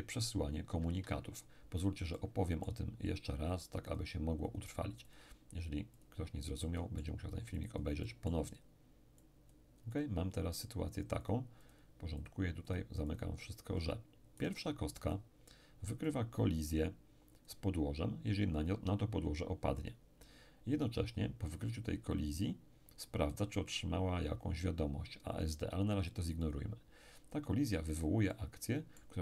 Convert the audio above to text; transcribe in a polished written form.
przesyłanie komunikatów. Pozwólcie, że opowiem o tym jeszcze raz, tak aby się mogło utrwalić. Jeżeli ktoś nie zrozumiał, będzie musiał ten filmik obejrzeć ponownie. Ok, mam teraz sytuację taką. Porządkuję tutaj, zamykam wszystko, że pierwsza kostka wykrywa kolizję z podłożem, jeżeli na to podłoże opadnie. Jednocześnie po wykryciu tej kolizji sprawdza, czy otrzymała jakąś wiadomość ASD, ale na razie to zignorujmy. Ta kolizja wywołuje akcję, która